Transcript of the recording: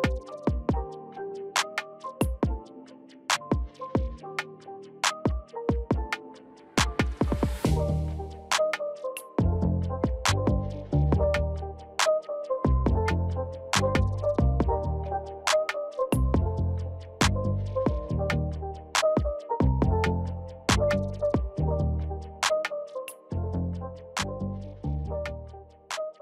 (no speech)